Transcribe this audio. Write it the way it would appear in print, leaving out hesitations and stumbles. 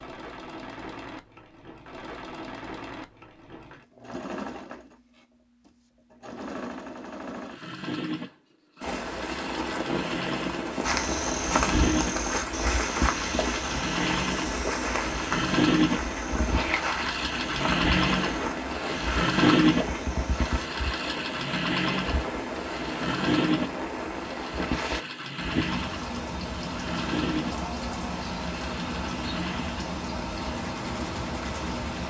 (no speech)